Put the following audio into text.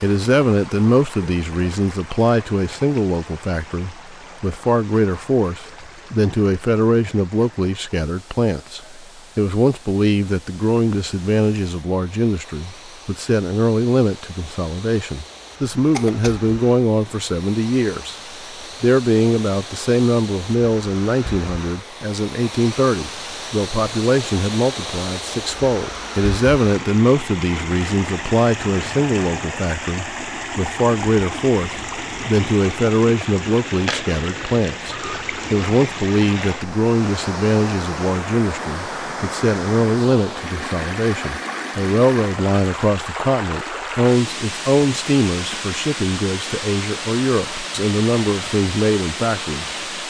It is evident that most of these reasons apply to a single local factory with far greater force than to a federation of locally scattered plants. It was once believed that the growing disadvantages of large industry would set an early limit to consolidation. This movement has been going on for 70 years, there being about the same number of mills in 1900 as in 1830, though population had multiplied sixfold. It is evident that most of these reasons apply to a single local factory with far greater force than to a federation of locally scattered plants. It was once believed that the growing disadvantages of large industry would set an early limit to consolidation. A railroad line across the continent owns its own steamers for shipping goods to Asia or Europe, and the number of things made in factories